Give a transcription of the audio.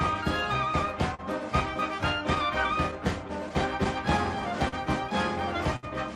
(no speech)